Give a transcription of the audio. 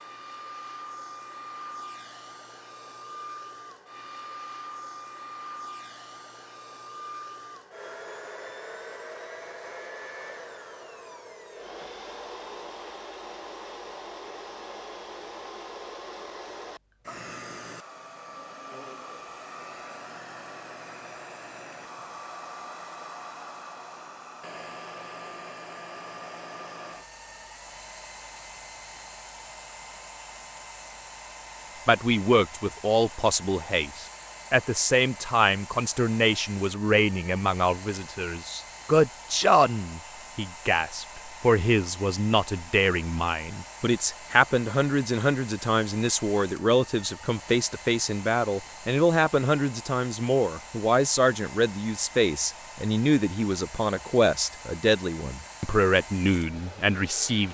But we worked with all possible haste. At the same time, consternation was reigning among our visitors. "Good John," he gasped, for his was not a daring mind. But it's happened hundreds and hundreds of times in this war that relatives have come face to face in battle, and it'll happen hundreds of times more. The wise sergeant read the youth's face, and he knew that he was upon a quest, a deadly one. Emperor at noon, and received